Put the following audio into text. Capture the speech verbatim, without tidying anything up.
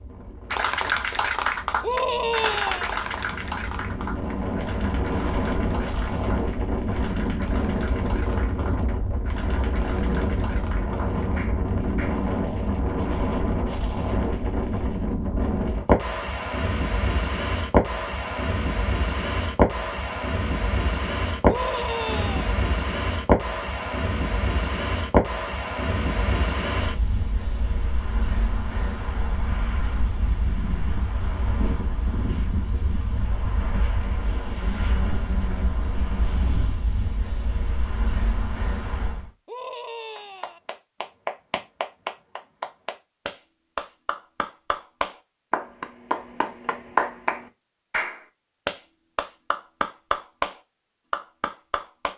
(no speech)